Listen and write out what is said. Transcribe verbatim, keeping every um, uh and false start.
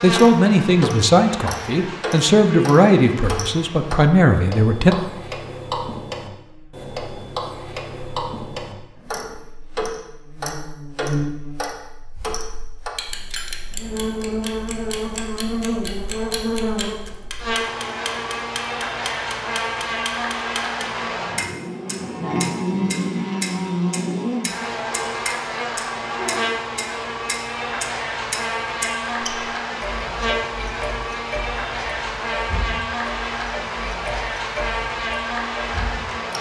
They sold many things besides coffee and served a variety of purposes, but primarily they were tip.